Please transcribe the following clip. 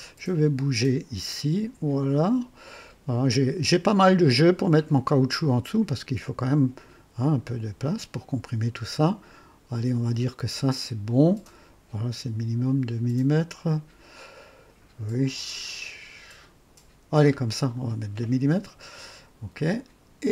Je vais bouger ici, voilà. J'ai pas mal de jeux pour mettre mon caoutchouc en dessous, parce qu'il faut quand même un peu de place pour comprimer tout ça. Allez, on va dire que ça c'est bon. Voilà, c'est le minimum de millimètres. Oui. Allez, comme ça, on va mettre 2 mm. Ok.